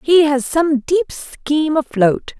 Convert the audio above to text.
He has some deep scheme afloat.